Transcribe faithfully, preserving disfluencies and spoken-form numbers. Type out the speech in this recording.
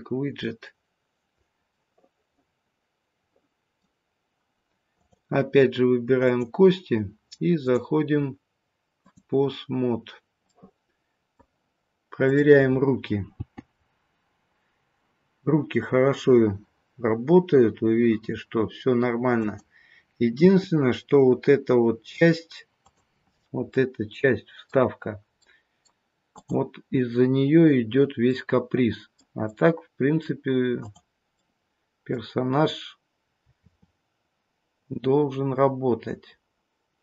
Widget. Опять же выбираем кости и заходим в Pose Mode. Проверяем руки. Руки хорошо работают. Вы видите, что все нормально. Единственное, что вот эта вот часть, вот эта часть, вставка, вот из-за нее идет весь каприз. А так, в принципе, персонаж должен работать.